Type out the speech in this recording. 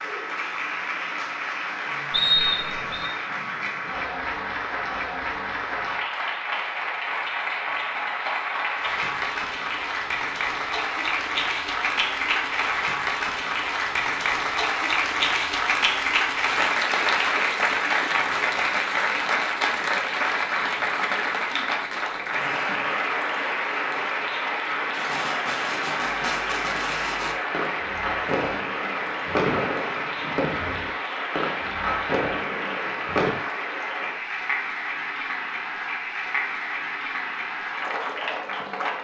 (no speech)